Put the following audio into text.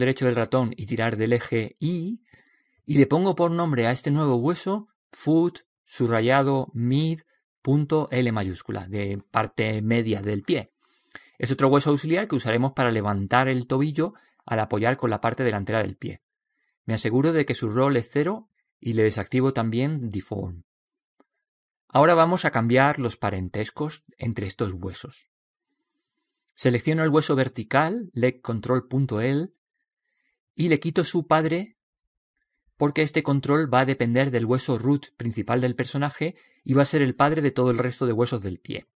derecho del ratón y tirar del eje Y, y le pongo por nombre a este nuevo hueso foot _mid.L mayúscula, de parte media del pie. Es otro hueso auxiliar que usaremos para levantar el tobillo al apoyar con la parte delantera del pie. Me aseguro de que su rol es 0 y le desactivo también deform. Ahora vamos a cambiar los parentescos entre estos huesos. Selecciono el hueso vertical, leg control.L, y le quito su padre porque este control va a depender del hueso root principal del personaje y va a ser el padre de todo el resto de huesos del pie.